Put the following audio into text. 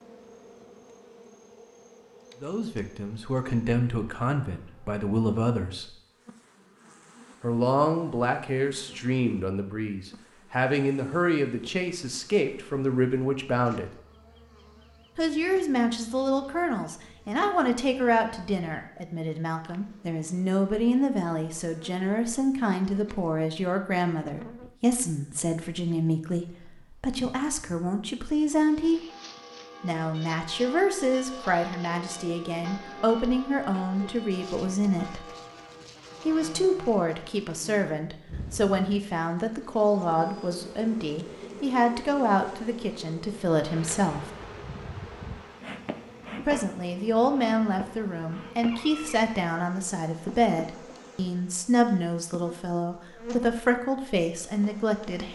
Those victims who are condemned to a convent by the will of others. Her long black hair streamed on the breeze, having in the hurry of the chase escaped from the ribbon which bound it. "'Cause yours matches the Little Colonel's, and I want to take her out to dinner," admitted Malcolm. "There is nobody in the valley so generous and kind to the poor as your grandmother." "Yes'm," said Virginia meekly. "But you'll ask her, won't you please, Auntie?" "Now match your verses," cried Her Majesty again, opening her own to read what was in it. He was too poor to keep a servant, so when he found that the coal hod was empty, he had to go out to the kitchen to fill it himself. Presently the old man left the room, and Keith sat down on the side of the bed. Snub-nosed little fellow, with a freckled face and neglected